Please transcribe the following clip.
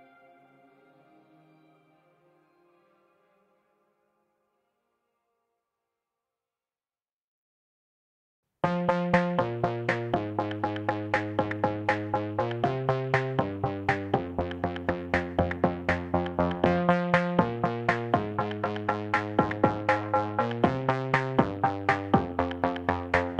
(no speech)